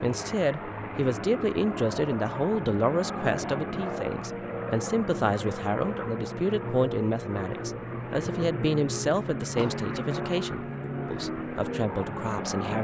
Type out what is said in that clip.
Instead, he was deeply interested in the whole dolorous quest of the tea things, and sympathized with Harold on the disputed point in mathematics, as if he had been himself at the same stage of education, of trampled crops and